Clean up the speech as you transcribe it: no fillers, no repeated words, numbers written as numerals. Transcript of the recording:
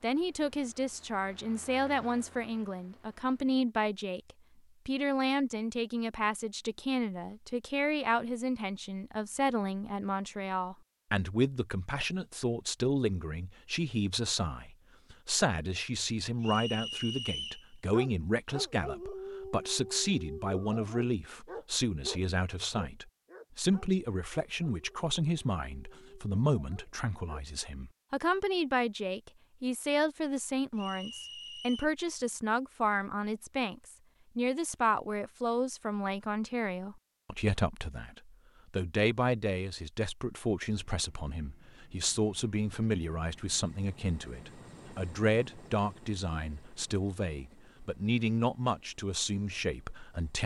Then he took his discharge and sailed at once for England, accompanied by Jake, Peter Lambton taking a passage to Canada to carry out his intention of settling at Montreal. And with the compassionate thought still lingering, she heaves a sigh, sad as she sees him ride out through the gate, going in reckless gallop, but succeeded by one of relief, soon as he is out of sight. Simply a reflection which, crossing his mind, for the moment tranquilizes him. Accompanied by Jake, he sailed for the St. Lawrence and purchased a snug farm on its banks, near the spot where it flows from Lake Ontario. Not yet up to that, though day by day as his desperate fortunes press upon him, his thoughts are being familiarized with something akin to it. A dread, dark design, still vague, but needing not much to assume shape and